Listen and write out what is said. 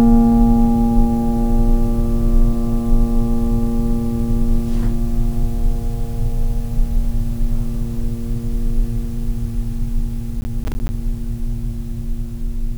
(no speech)